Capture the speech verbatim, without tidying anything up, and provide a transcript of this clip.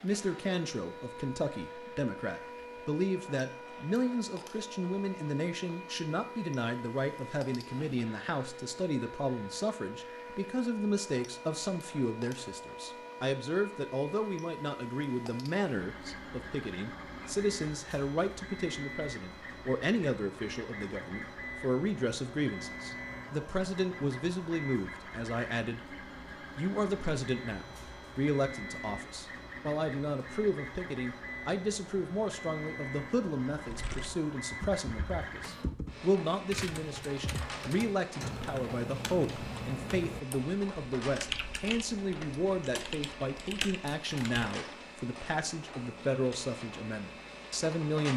Mister Cantrell of Kentucky, Democrat, believed that millions of Christian women in the nation should not be denied the right of having a committee in the House to study the problem of suffrage because of the mistakes of some few of their sisters. I observed that although we might not agree with the manners of picketing, citizens had a right to petition the President or any other official of the government for a redress of grievances. The President was visibly moved as I added, "You are the President now, re-elected to office. While I do not approve of picketing, I disapprove more strongly of the hoodlum methods pursued in suppressing the practice. Will not this administration, re-elected to power by the hope and faith of the women of the West, handsomely reward that faith by taking action now for the passage of the federal suffrage amendment? Seven million